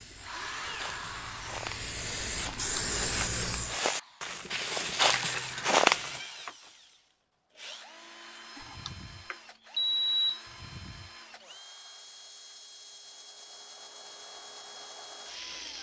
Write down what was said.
(no speech)